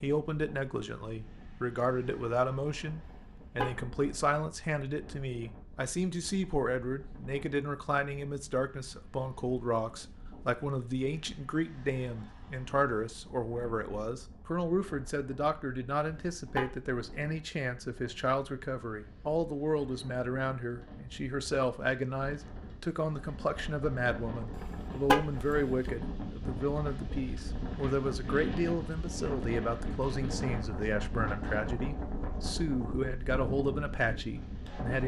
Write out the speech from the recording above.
He opened it negligently, regarded it without emotion, and in complete silence handed it to me. I seemed to see poor Edward, naked and reclining amidst darkness upon cold rocks, like one of the ancient Greek damned in Tartarus, or wherever it was. Colonel Rufford said the doctor did not anticipate that there was any chance of his child's recovery. All the world was mad around her, and she herself, agonized, took on the complexion of a madwoman, of a woman very wicked, of the villain of the piece. For there was a great deal of imbecility about the closing scenes of the Ashburnham tragedy. Sue, who had got a hold of an Apache, and had